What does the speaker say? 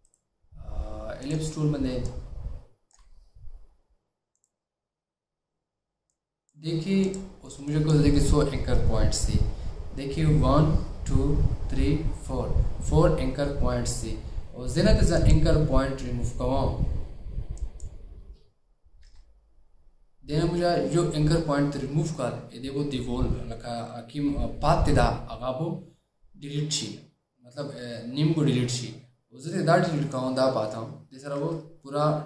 Ellipse टूलमध्ये देखिए उसमें मुझे कुछ देखिए 100 एंकर पॉइंट्स थी। देखिए 1 2 3 4 एंकर पॉइंट्स थी और ज़िना तज़ा एंकर पॉइंट रिमूव करवाऊँ देना मुझे जो एंकर पॉइंट रिमूव कर ये वो दिवोल लका किम पात दा आगाबो डिलीट शी मतलब नीम को डिलीट शी उसे दा डिलीट करवाऊँ दा पाता हूँ जैसा वो पूरा